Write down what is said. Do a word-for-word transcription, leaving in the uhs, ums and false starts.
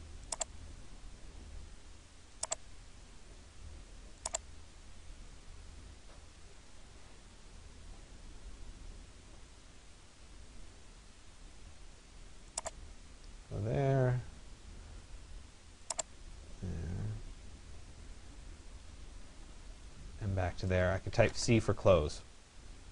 Go there. There. And back to there. I could type C for close.